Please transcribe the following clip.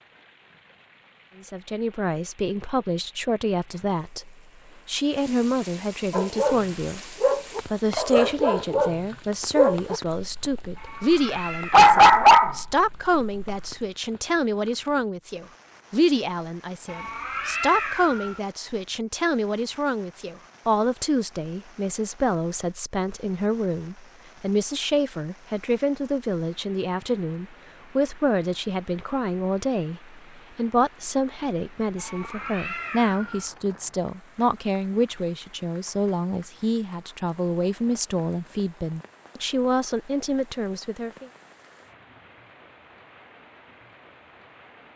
Of Jenny Brice being published shortly after that. She and her mother had driven to Thornville, but the station agent there was surly as well as stupid. "Really, Alan," I said, "stop combing that switch and tell me what is wrong with you." "Really, Alan," I said, "stop combing that switch and tell me what is wrong with you." All of Tuesday, Mrs. Bellows had spent in her room, and Mrs. Schaefer had driven to the village in the afternoon with word that she had been crying all day, and bought some headache medicine for her. Now he stood still, not caring which way she chose so long as he had to travel away from his stall and feed bin. She was on intimate terms with her feet.